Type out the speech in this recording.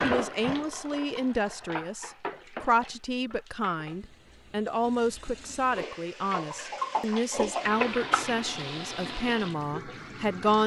He was aimlessly industrious, crotchety but kind, and almost quixotically honest. Mrs. Albert Sessions of Panama had gone